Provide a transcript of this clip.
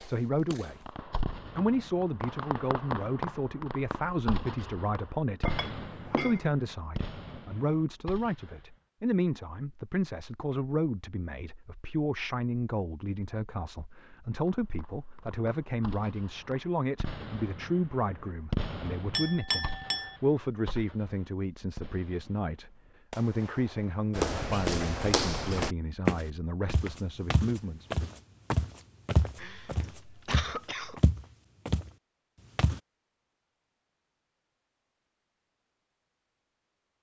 So he rode away. And when he saw the beautiful golden road, he thought it would be 1,000 pities to ride upon it. So he turned aside, and rode to the right of it. In the meantime, the princess had caused a road to be made of pure shining gold leading to her castle, and told her people that whoever came riding straight along it would be the true bridegroom, and they were to admit him. Wolf had received nothing to eat since the previous night, and with increasing hunger and fiery impatience lurking in his eyes and the restlessness of his movements,